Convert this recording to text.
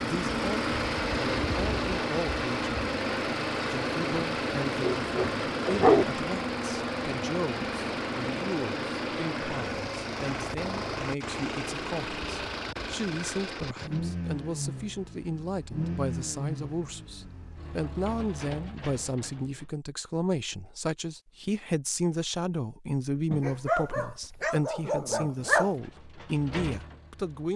These all agents from evil and beautiful, evil at once, cajoles, lures, inquires, and then makes you its accomplice. She listened, perhaps, and was sufficiently enlightened by the sight of Ursus, and now and then by some significant exclamation, such as, "He had seen the shadow in the women of the populace, and he had seen the soul in Dea."